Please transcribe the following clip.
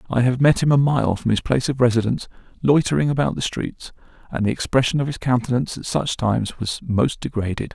I have met him a mile from his place of residence, loitering about the streets, and the expression of his countenance at such times was most degraded.